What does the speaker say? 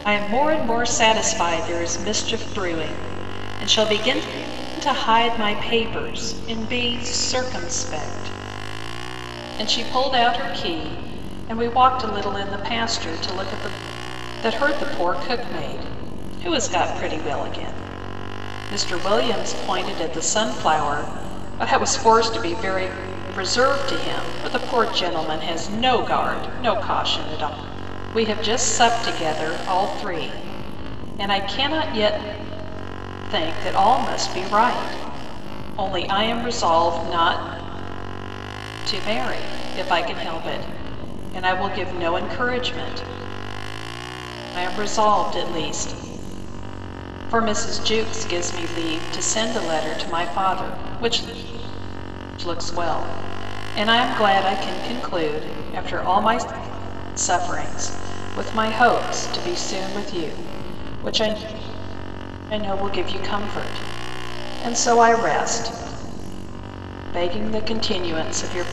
I am more and more satisfied there is mischief brewing, and shall begin to hide my papers and be circumspect. And she pulled out her key, and we walked a little in the pasture to look at that hurt the poor cookmaid, who has got pretty well again. Mr. Williams pointed at the sunflower, but I was forced to be very reserved to him, for the poor gentleman has no guard, no caution at all. We have just supped together, all three, and I cannot yet think that all must be right. Only I am resolved not to marry, if I can help it, and I will give no encouragement. I am resolved, at least, for Mrs. Jewkes gives me leave to send a letter to my father, which looks well, and I am glad I can conclude, after all my sufferings, with my hopes to be soon with you, which I know will give you comfort. And so I rest, begging the continuance of your